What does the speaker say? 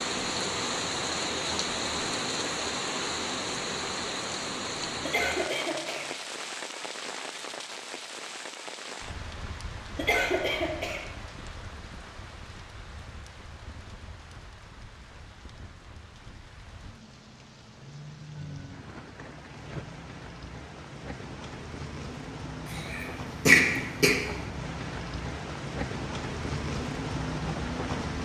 (no speech)